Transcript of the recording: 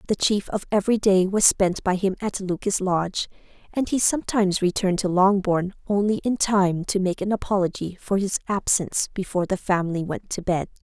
the chief of every day was spent by him at Lucas Lodge, and he sometimes returned to Longbourn only in time to make an apology for his absence before the family went to bed.